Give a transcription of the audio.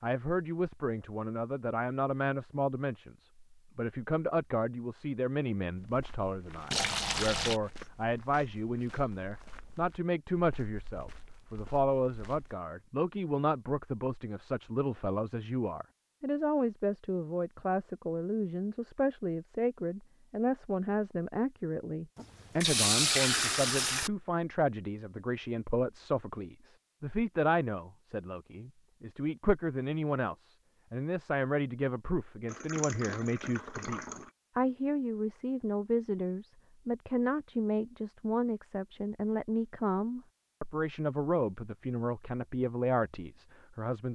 I have heard you whispering to one another that I am not a man of small dimensions. But if you come to Utgard, you will see there many men much taller than I. Wherefore, I advise you, when you come there, not to make too much of yourselves. For the followers of Utgard, Loki will not brook the boasting of such little fellows as you are. It is always best to avoid classical illusions, especially if sacred, unless one has them accurately. Antigone forms the subject of 2 fine tragedies of the Grecian poet Sophocles. The feat that I know, said Loki, is to eat quicker than anyone else, and in this I am ready to give a proof against anyone here who may choose to compete. I hear you receive no visitors, but cannot you make just one exception and let me come? Preparation of a robe for the funeral canopy of Laertes, her husband's